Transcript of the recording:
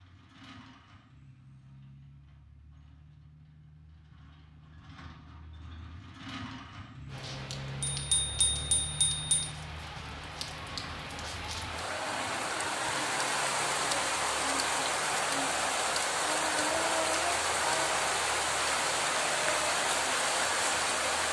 (no speech)